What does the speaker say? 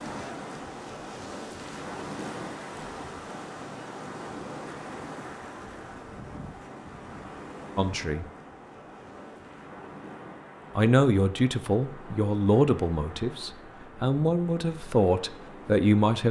Tree. I know your dutiful, your laudable motives, and one would have thought that you might have